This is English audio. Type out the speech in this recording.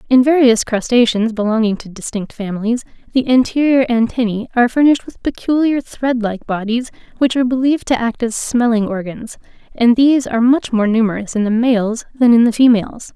In various crustaceans belonging to distinct families, the anterior antennae are furnished with peculiar thread-like bodies which are believed to act as smelling organs, and these are much more numerous in the males than in the females.